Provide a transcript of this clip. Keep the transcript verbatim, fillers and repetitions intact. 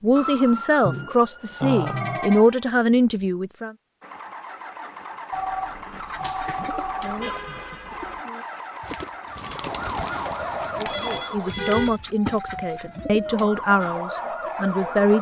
Wolsey himself crossed the sea in order to have an interview with Francis. He was so much intoxicated, made to hold arrows, and was buried